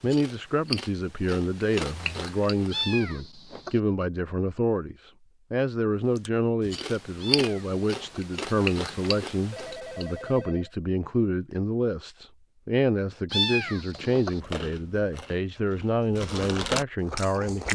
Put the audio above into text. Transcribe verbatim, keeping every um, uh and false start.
many discrepancies appear in the data regarding this movement given by different authorities, as there is no generally accepted rule by which to determine the selection of the companies to be included in the lists, and as the conditions are changing from day to day, there is not enough manufacturing power in the